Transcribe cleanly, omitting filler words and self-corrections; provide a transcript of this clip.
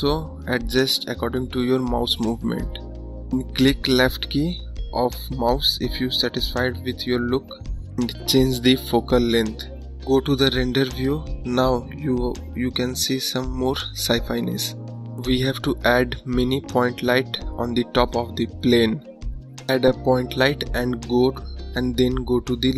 So adjust according to your mouse movement. Click left key of mouse if you satisfied with your look and change the focal length. Go to the render view. Now you can see some more sci-fi-ness. We have to add mini point light on the top of the plane. Add a point light and then go to the